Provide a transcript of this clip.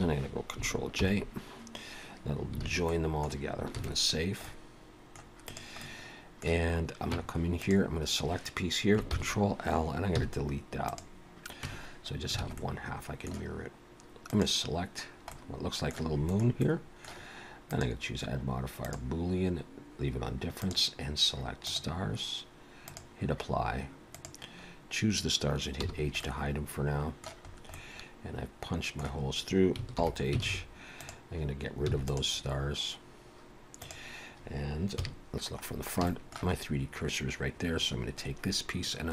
And I'm going to go Control J. That'll join them all together. I'm going to save. And I'm going to come in here. I'm going to select a piece here, Control L, and I'm going to delete that. So I just have 1/2. I can mirror it. I'm going to select what looks like a little moon here. And I'm going to choose Add Modifier Boolean, leave it on Difference, and select Stars. Hit Apply. Choose the stars and hit H to hide them for now. And I've punched my holes through, Alt-H. I'm going to get rid of those stars. And let's look from the front. My 3D cursor is right there, so I'm going to take this piece and